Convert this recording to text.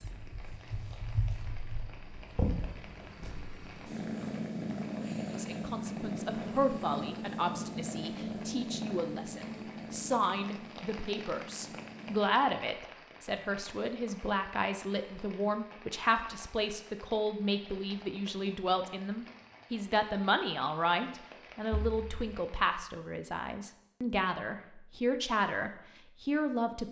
In consequence of her folly and obstinacy, teach you a lesson. Sign the papers." "Glad of it," said Hurstwood, his black eyes lit with a warmth which half displaced the cold make believe that usually dwelt in them. "He's got the money all right," and a little twinkle passed over his eyes. "Gather, hear chatter, hear love to